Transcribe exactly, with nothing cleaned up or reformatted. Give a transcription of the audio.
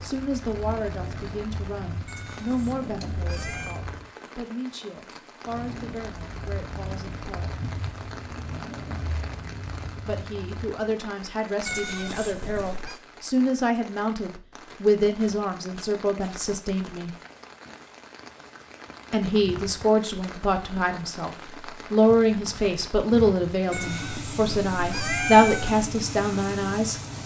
Soon as the water doth begin to run, no more Venator is it called, but Mincio, far as the Virno, where it falls in flood. But he, who other times had rescued me in other peril, soon as I had mounted, within his arms encircled and sustained me. And he, the scourged one, thought to hide himself, lowering his face, but little it availed him. For said I, "Thou that castest down thine eyes,